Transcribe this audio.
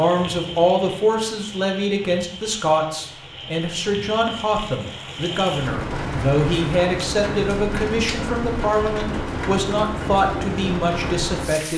arms of all the forces levied against the Scots, and Sir John Hotham, the governor, though he had accepted of a commission from the Parliament, was not thought to be much disaffected